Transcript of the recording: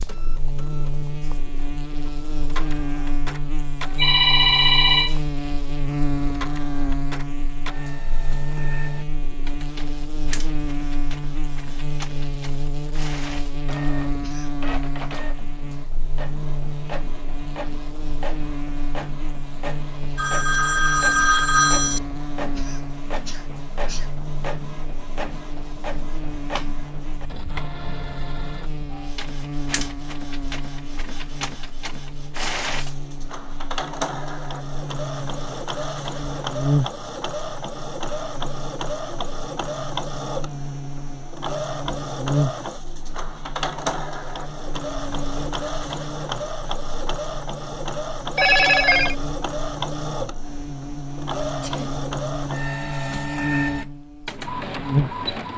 (no speech)